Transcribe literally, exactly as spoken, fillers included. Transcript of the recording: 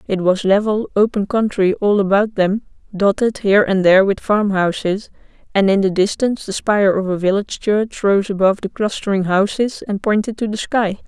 It was level, open country all about them, dotted here and there with farmhouses, and in the distance the spire of a village church rose above the clustering houses and pointed to the sky.